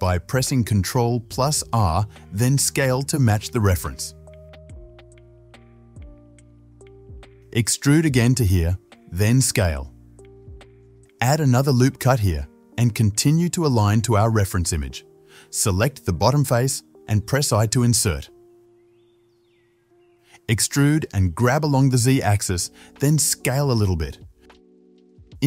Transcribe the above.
By pressing Ctrl+R, then scale to match the reference. Extrude again to here, then scale. Add another loop cut here and continue to align to our reference image. Select the bottom face and press I to insert. Extrude and grab along the Z-axis, then scale a little bit.